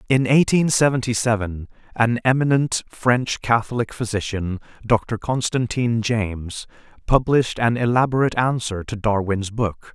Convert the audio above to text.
In 1877, an eminent French Catholic physician, Dr. Constantine James, published an elaborate answer to Darwin's book,